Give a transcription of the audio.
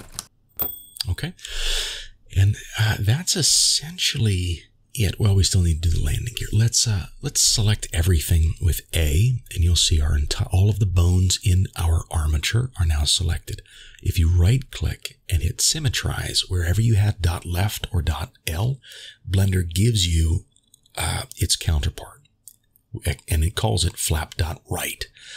Okay. And that's essentially it. Well, we still need to do the landing gear. Let's select everything with A, and you'll see all of the bones in our armature are now selected. If you right-click and hit Symmetrize, wherever you have .left or .L, Blender gives you its counterpart, and it calls it flap.right.